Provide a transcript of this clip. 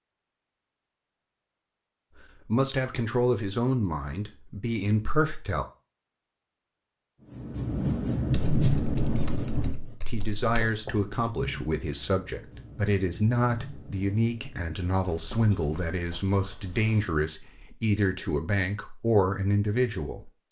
Must have control of his own mind, be in perfect health. He desires to accomplish with his subject, but it is not the unique and novel swindle that is most dangerous either to a bank or an individual.